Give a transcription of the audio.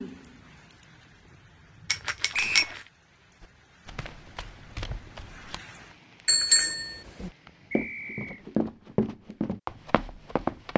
(no speech)